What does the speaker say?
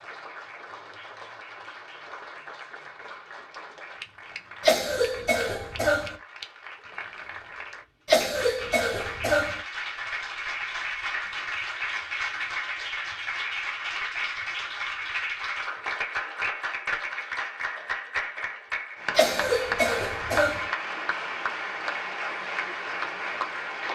(no speech)